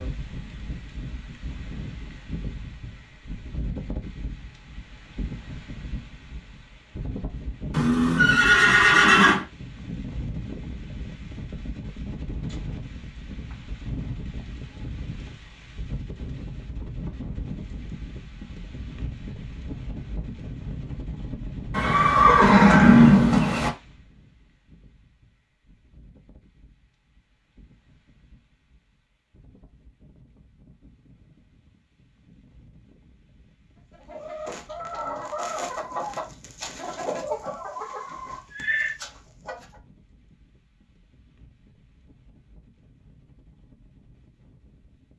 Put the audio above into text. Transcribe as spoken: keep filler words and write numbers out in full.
(no speech)